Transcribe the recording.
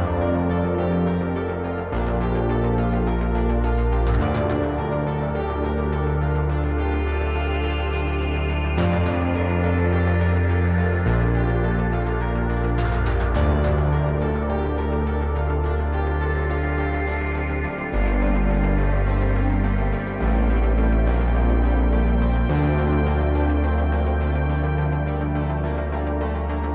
(no speech)